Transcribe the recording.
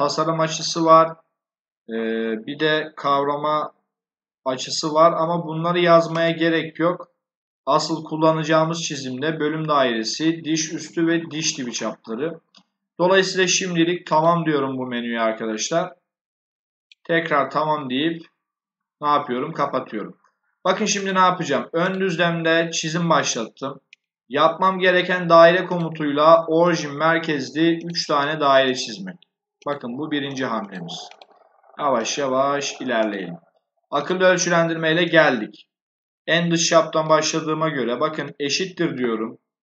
tasarım açısı var. Bir de kavrama açısı var ama bunları yazmaya gerek yok. Asıl kullanacağımız çizimde bölüm dairesi, diş üstü ve diş dibi çapları. Dolayısıyla şimdilik tamam diyorum bu menüye arkadaşlar. Tekrar tamam deyip ne yapıyorum? Kapatıyorum. Bakın şimdi ne yapacağım? Ön düzlemde çizim başlattım. Yapmam gereken daire komutuyla orijin merkezli 3 tane daire çizmek. Bakın bu birinci hamlemiz. Yavaş yavaş ilerleyelim. Akıllı ölçülendirme ile geldik. En dış çaptan başladığıma göre bakın eşittir diyorum.